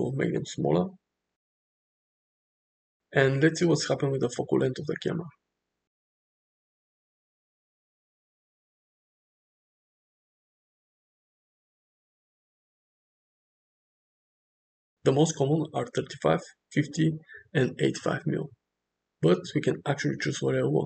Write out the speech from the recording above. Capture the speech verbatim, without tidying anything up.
We'll make them smaller. And let's see what's happened with the focal length of the camera. The most common are thirty-five, fifty and eighty-five millimeters, but we can actually choose whatever we want.